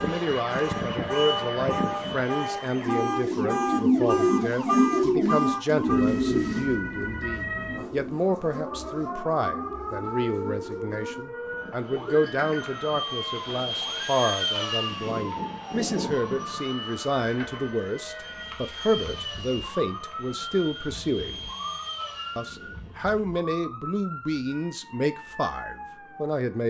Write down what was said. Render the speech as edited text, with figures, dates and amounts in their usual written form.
Familiarized by the words alike of friends and the indifferent to the thought of death, he becomes gentle and subdued indeed, yet more perhaps through pride than real resignation, and would go down to darkness at last hard and unblinded. Mrs. Herbert seemed resigned to the worst, but Herbert, though faint, was still pursuing. How many blue beans make 5? When I had made